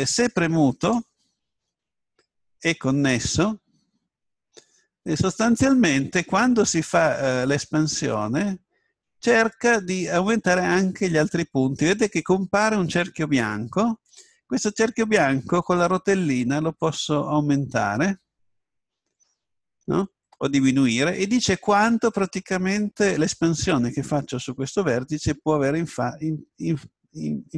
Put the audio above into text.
se premuto e connesso, e sostanzialmente quando si fa l'espansione cerca di aumentare anche gli altri punti. Vedete che compare un cerchio bianco. Questo cerchio bianco con la rotellina lo posso aumentare, no? O diminuire, e dice quanto praticamente l'espansione che faccio su questo vertice può avere